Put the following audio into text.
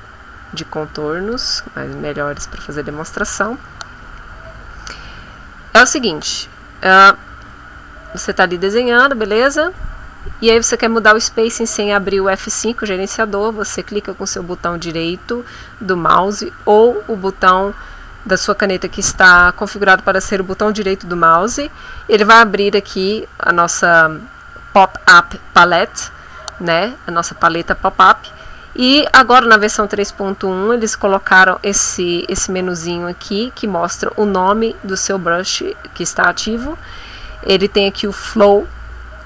de contornos, mas melhores para fazer demonstração. É o seguinte, você está ali desenhando, beleza? E aí você quer mudar o spacing sem abrir o F5, o gerenciador, você clica com o seu botão direito do mouse ou o botão da sua caneta que está configurado para ser o botão direito do mouse. Ele vai abrir aqui a nossa pop-up palette, né? A nossa paleta pop-up. E agora na versão 3.1 eles colocaram esse menuzinho aqui que mostra o nome do seu brush que está ativo. Ele tem aqui o flow